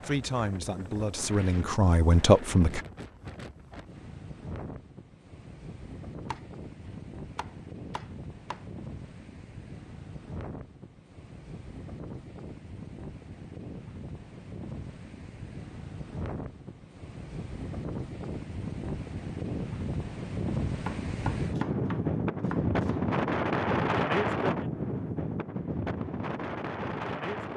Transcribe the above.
3 times that blood-thrilling cry went up from the...